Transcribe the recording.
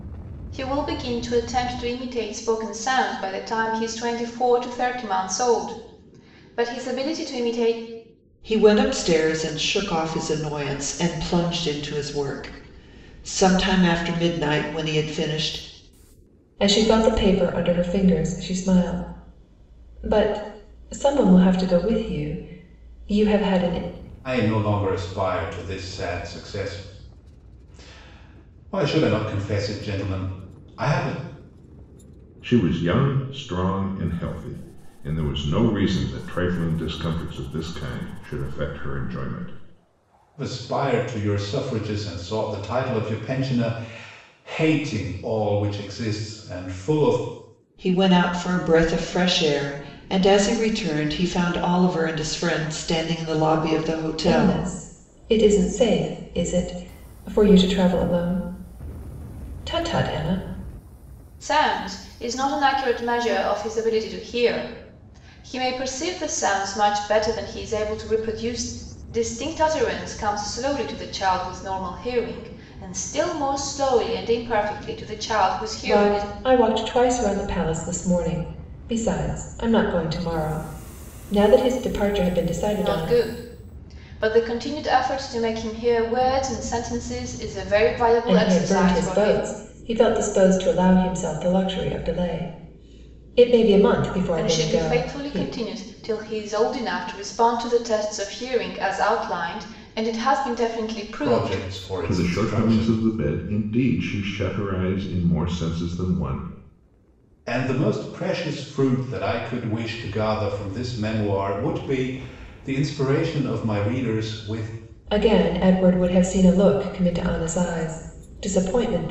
He will begin to attempt to imitate spoken sounds by the time he is 24 to 30 months old. But his ability to imitate... He went upstairs and shook off his annoyance and plunged into his work. Sometime after midnight, when he had finished... As she felt the paper under her fingers, she smiled. But someone will have to go with you. You have had an... I no longer aspire to this sad success. Why should I not confess it, gentlemen? I haven't. She was young, strong, and healthy, and there was no reason that trifling discomforts of this kind should affect her enjoyment. Aspired to your suffrages and sought the title of your pensioner, hating all which exists and full of... He went out for a breath of fresh air, and as he returned he found Oliver and his friend standing in the lobby of the hotel. Amos, it isn't safe, is it, for you to travel alone? Tut-tut, Emma. Sounds is not an accurate measure of his ability to hear. He may perceive the sounds much better than he is able to reproduce. Distinct utterance comes slowly to the child with normal hearing, and still more slowly and imperfectly to the child whose hearing is... I walked twice around the palace this morning. Besides, I'm not going tomorrow. Now that his departure had been decided on... Not good. But the continued effort to make him hear words and sentences is a very valuable exercise for him. He felt disposed to allow himself the luxury of delay. It may be a month before I should be faithfully continued till he is old enough to respond to the tests of hearing as outlined, and it has been definitely proved. To the shortcomings of the bed, indeed, she shut her eyes in more senses than one. And the most precious fruit that I could wish to gather from this memoir would be the inspiration of my readers with... Again, Edward would have seen a look come into Anna's eyes. Disappointment